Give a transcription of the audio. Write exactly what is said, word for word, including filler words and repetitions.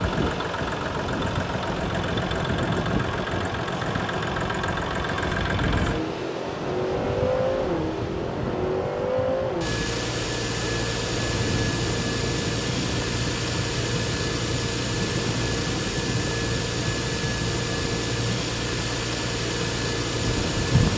(no speech)